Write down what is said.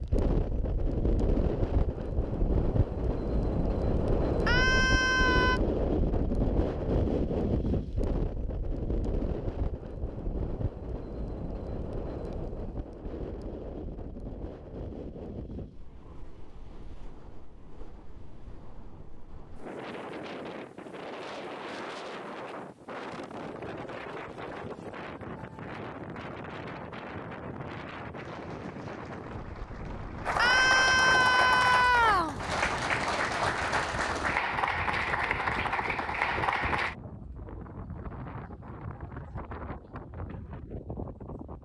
(no speech)